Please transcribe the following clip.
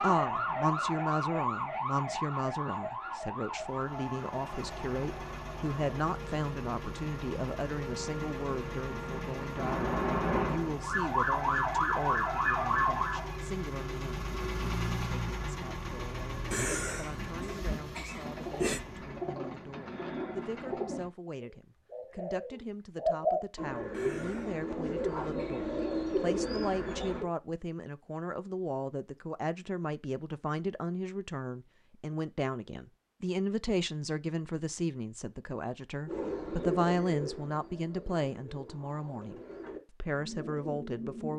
"Ah, Monsieur Mazarin," said Rochefort, leading off his curate, who had not found an opportunity of uttering a single word during the foregoing dialogue. "You will see whether I am too old to be a man of action. Singular man." But on turning round, he saw the man between him and the door. The vicar himself awaited him, conducted him to the top of the tower, and when there pointed to a little door, placed the light which he had brought with him in a corner of the wall that the coadjutor might be able to find it on his return, and went down again. "The invitations are given for this evening," said the coadjutor, "but the violins will not begin to play until tomorrow morning. Paris have revolted before